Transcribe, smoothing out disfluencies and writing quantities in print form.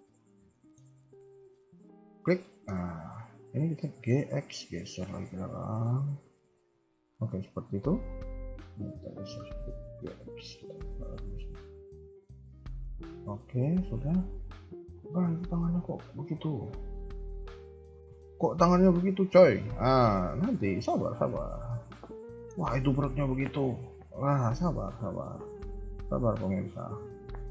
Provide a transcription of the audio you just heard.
klik. Nah, ini kita GX geser lagi ke dalam. Oke, seperti itu. Kita geser GX. Oke, sudah. Kan tangannya kok begitu? Kok tangannya begitu, coy? Ah, nanti sabar. Wah, itu perutnya begitu. Wah, sabar pemirsa.